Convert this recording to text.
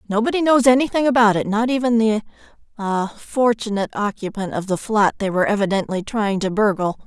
Nobody knows anything about it, not even the fortunate occupant of the flat they were evidently trying to burgle.